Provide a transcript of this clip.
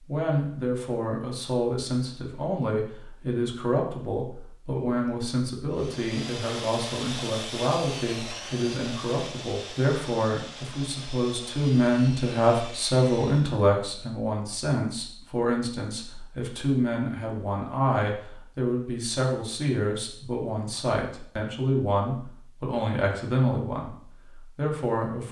When, therefore, a soul is sensitive only, it is corruptible, but when with sensibility it has also intellectuality, it is incorruptible. Therefore, if we suppose two men to have several intellects and one sense, for instance, if two men had one eye, there would be several seers, but one sight, potentially one, but only accidentally one. Therefore, if